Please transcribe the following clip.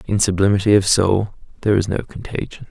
In sublimity of soul, there is no contagion.